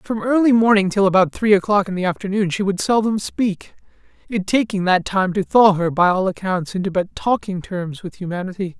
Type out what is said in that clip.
From early morning till about 3 o'clock in the afternoon she would seldom speak, it taking that time to thaw her by all accounts into but talking terms with humanity.